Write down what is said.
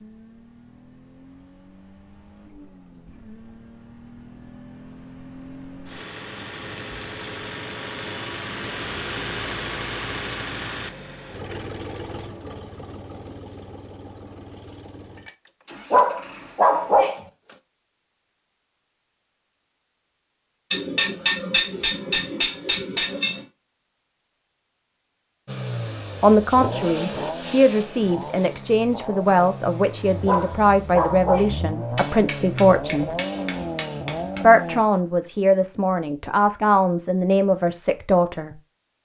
On the contrary, he had received, in exchange for the wealth of which he had been deprived by the Revolution, a princely fortune. Bertrande was here this morning to ask alms in the name of her sick daughter.